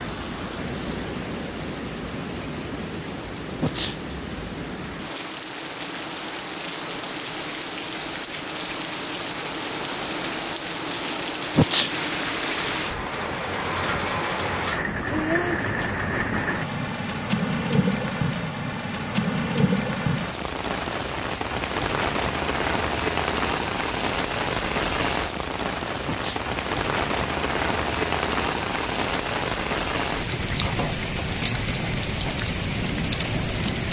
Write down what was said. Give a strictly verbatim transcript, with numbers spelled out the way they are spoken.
What?